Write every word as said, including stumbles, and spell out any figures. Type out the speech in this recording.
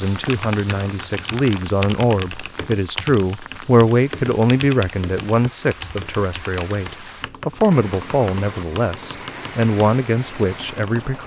two hundred ninety-six leagues on an orb, it is true, where weight could only be reckoned at one-sixth of terrestrial weight. A formidable fall, nevertheless, and one against which every precaution